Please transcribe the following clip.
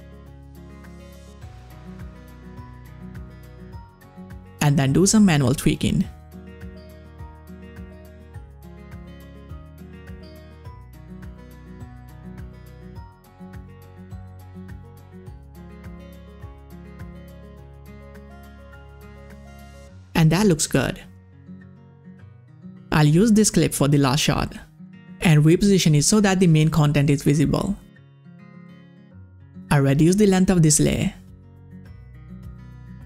and then do some manual tweaking. And that looks good. I'll use this clip for the last shot and reposition it so that the main content is visible. I reduce the length of this layer